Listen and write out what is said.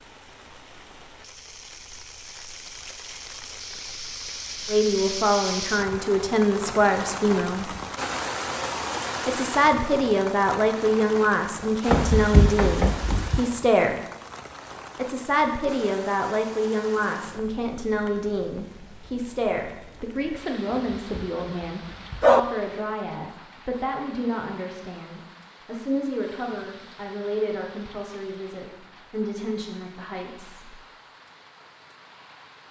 Lady will follow in time to attend the squire's funeral. It's a sad pity of that likely young lass and can't know Dean. He stared. It's a sad pity of that likely young lass and can't know Dean. He stared. The Greeks and Romans, said the old man, call her a dryad, but that we do not understand. As soon as you recover, I related our compulsory visit and detention at the Heights.